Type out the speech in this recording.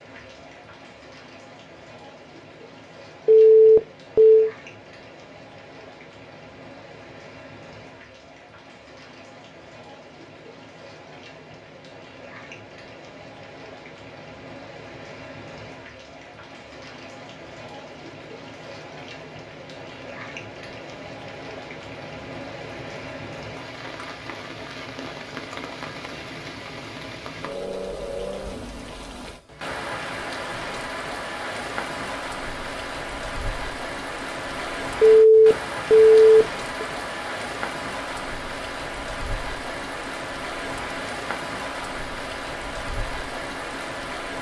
(no speech)